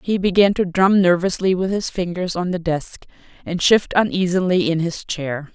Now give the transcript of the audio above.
He began to drum nervously with his fingers on the desk and shift uneasily in his chair.